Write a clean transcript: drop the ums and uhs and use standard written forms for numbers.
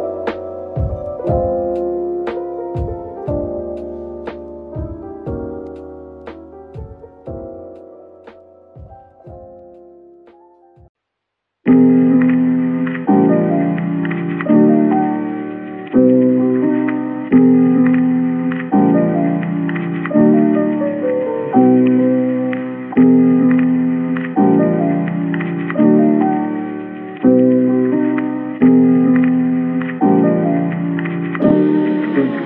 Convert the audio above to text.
(no speech)